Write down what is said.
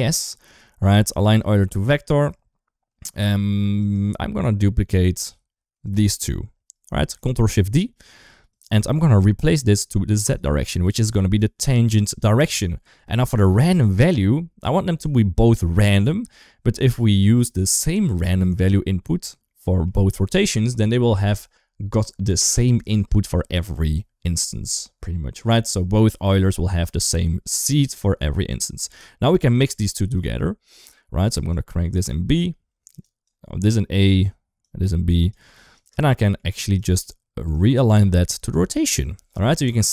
S, right? Align order to vector. I'm gonna duplicate these two, right? Ctrl-Shift-D. And I'm gonna replace this to the Z direction, which is gonna be the tangent direction. And now for the random value, I want them to be both random, but if we use the same random value input for both rotations, then they will have got the same input for every instance, pretty much, right? So both Eulers will have the same seed for every instance. Now we can mix these two together, right? So I'm gonna crank this in B, this in A, this in B, and I can actually just realign that to the rotation. All right, so you can